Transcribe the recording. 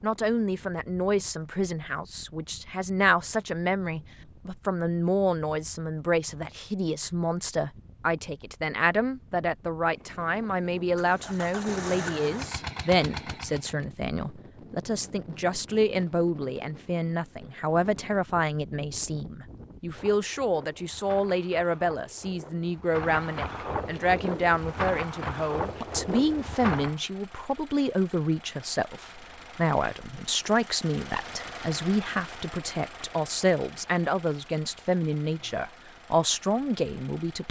not only from that noisome prison-house which has now such a memory, but from the more noisome embrace of that hideous monster. I take it then, Adam, that at the right time I may be allowed to know who the lady is?" "Then," said Sir Nathaniel, "let us think justly and boldly, and fear nothing, however terrifying it may seem." "You feel sure that you saw Lady Arabella seize the negro round the neck, and drag him down with her into the hole?" "But being feminine, she will probably overreach herself. Now, Adam, it strikes me that, as we have to protect ourselves and others against feminine nature, our strong game will be to